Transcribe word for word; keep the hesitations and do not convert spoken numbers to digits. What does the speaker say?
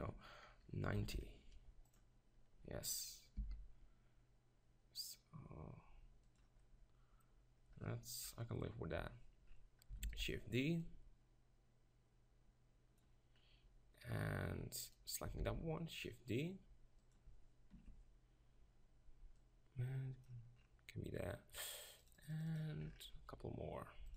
no, ninety. Yes. So that's, I can live with that. Shift D and selecting that one, Shift D, and can be there, and a couple more.